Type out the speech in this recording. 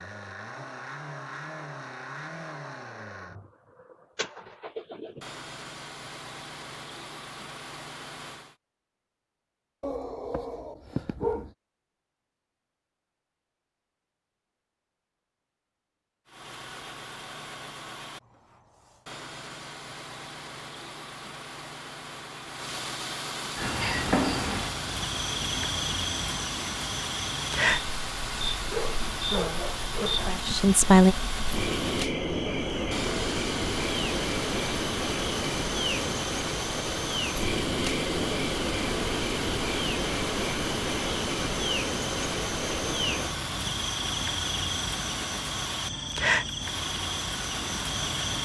Fresh and smiling.